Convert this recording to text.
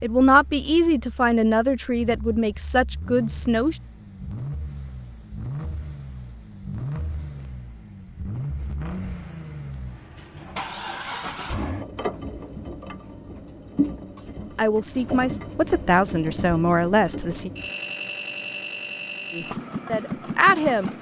It will not be easy to find another tree that would make such good snowshoes. I will seek my... What's 1,000 or so, more or less, to the sea? Said, at him!